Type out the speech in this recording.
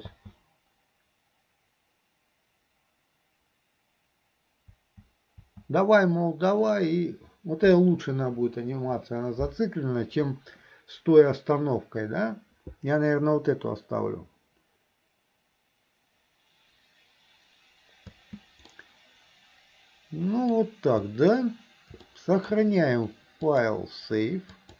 Давай, мол, давай. И вот это лучше она будет анимация. Она зациклена, чем с той остановкой, да? Я, наверное, вот эту оставлю. Ну, вот так, да? Сохраняем файл save.